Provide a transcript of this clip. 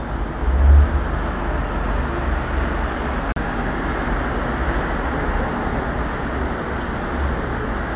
(no speech)